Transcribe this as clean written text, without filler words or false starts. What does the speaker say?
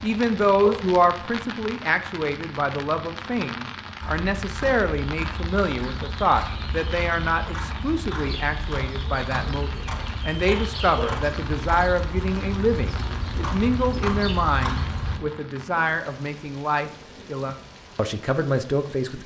Even those who are principally actuated by the love of fame are necessarily made familiar with the thought that they are not exclusively actuated by that motive, and they discover that the desire of getting a living is mingled in their mind with the desire of making life illustrious. She covered my stoic face with